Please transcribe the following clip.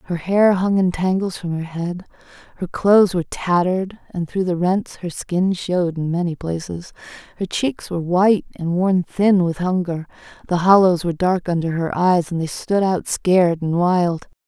Her hair hung in tangles from her head. Her clothes were tattered, and through the rents her skin showed in many places. Her cheeks were white and worn thin with hunger. The hollows were dark under her eyes, and they stood out scared and wild.